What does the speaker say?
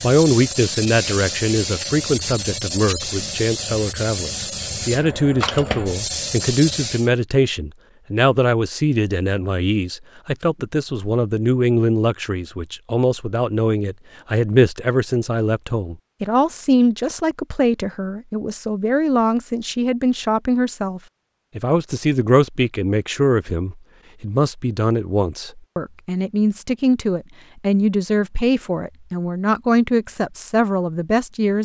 My own weakness in that direction is a frequent subject of mirth with chance fellow travelers. The attitude is comfortable and conducive to meditation, and now that I was seated and at my ease, I felt that this was one of the New England luxuries which, almost without knowing it, I had missed ever since I left home. It all seemed just like a play to her. It was so very long since she had been shopping herself. If I was to see the grosbeak and make sure of him, it must be done at once. Work, and it means sticking to it, and you deserve pay for it, and we're not going to accept several of the best years